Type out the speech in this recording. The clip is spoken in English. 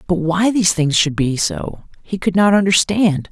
But why these things should be so, he could not understand.